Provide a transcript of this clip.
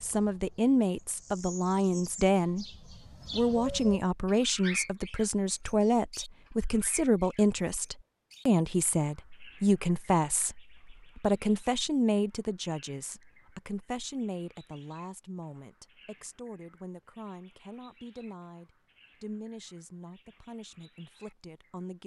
Some of the inmates of the lion's den were watching the operations of the prisoner's toilette with considerable interest. And he said, "You confess." But a confession made to the judges, a confession made at the last moment, extorted when the crime cannot be denied, diminishes not the punishment inflicted on the guilty.